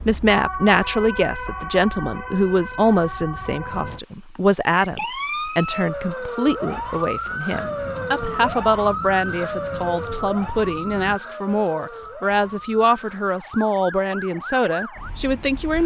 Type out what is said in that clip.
Miss Mapp naturally guessed that the gentleman, who was almost in the same costume, was Adam, and turned completely away from him. Up half a bottle of brandy if it's called plum pudding and ask for more, whereas if you offered her a small brandy and soda, she would think you were